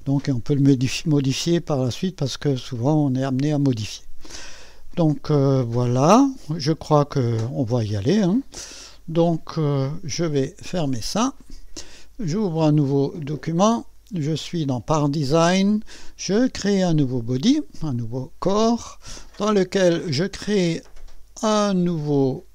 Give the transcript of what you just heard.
Donc on peut le modifier par la suite parce que souvent on est amené à modifier. Donc voilà, je crois qu'on va y aller. Hein. Donc je vais fermer ça. J'ouvre un nouveau document. Je suis dans Part Design, je crée un nouveau body, un nouveau corps, dans lequel je crée un nouveau